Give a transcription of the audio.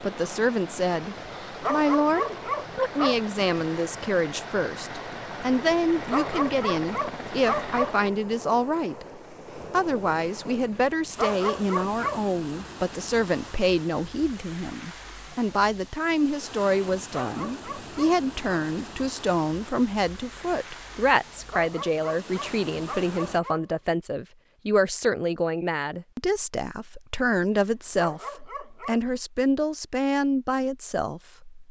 But the servant said, "My lord, let me examine this carriage first, and then you can get in if I find it is all right. Otherwise we had better stay in our own." But the servant paid no heed to him, and by the time his story was done he had turned to stone from head to foot. "Rats!" cried the jailer, retreating and putting himself on the defensive. "You are certainly going mad." The distaff turned of itself, and her spindle span by itself.